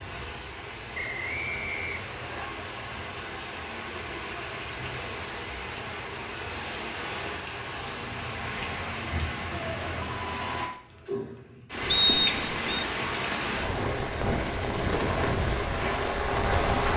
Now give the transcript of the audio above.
(no speech)